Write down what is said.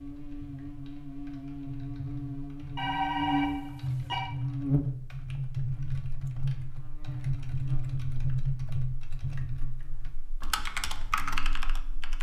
(no speech)